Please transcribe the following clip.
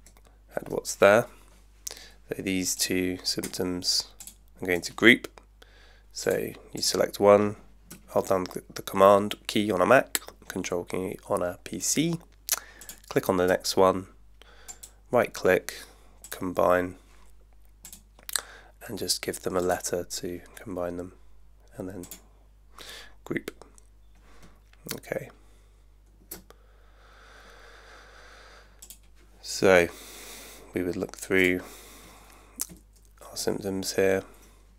and what's there. So these two symptoms I'm going to group. So you select one, hold down the command key on a Mac, control key on a PC, click on the next one, right click, combine, and just give them a letter to combine them, and then group. Okay. So we would look through our symptoms here.